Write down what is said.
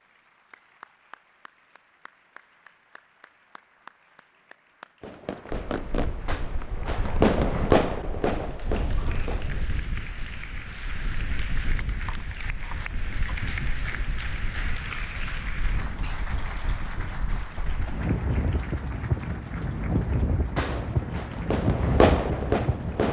(no speech)